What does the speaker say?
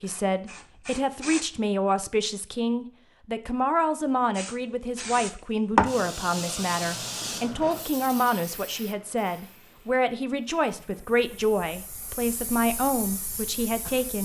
he said, "It hath reached me, O auspicious king, that Kamar al-Zaman agreed with his wife, Queen Budur, upon this matter, and told King Armanus what she had said, whereat he rejoiced with great joy, place of my own, which he had taken.